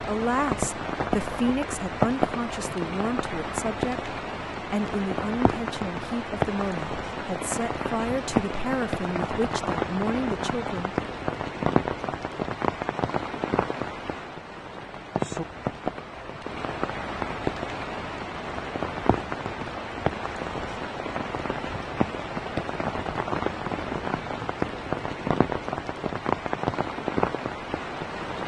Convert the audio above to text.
Alas, the phoenix had unconsciously warmed to its subject, and in the unintentional heat of the moment had set fire to the paraffin with which that morning the children...